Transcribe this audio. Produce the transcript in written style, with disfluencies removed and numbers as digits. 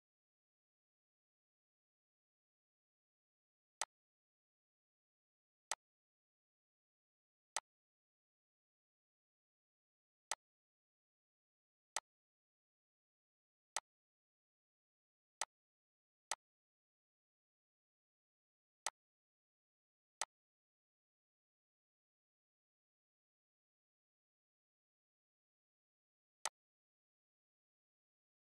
(no speech)